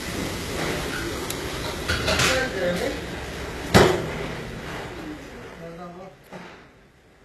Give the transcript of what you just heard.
(no speech)